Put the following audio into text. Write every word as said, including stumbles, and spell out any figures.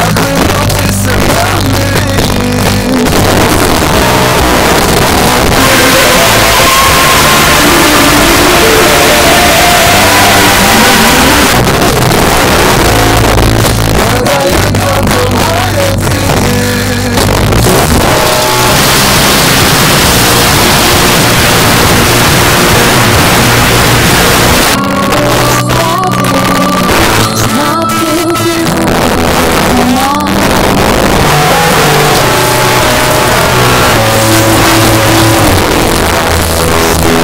(no speech)